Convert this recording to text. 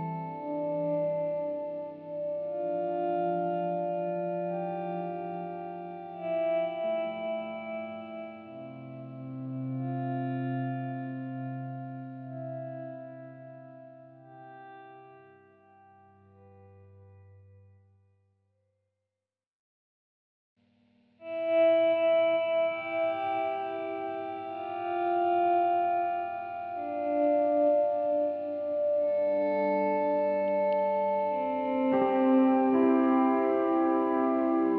(no speech)